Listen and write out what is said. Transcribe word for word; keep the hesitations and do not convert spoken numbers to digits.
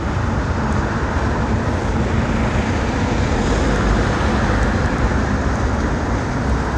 (no speech)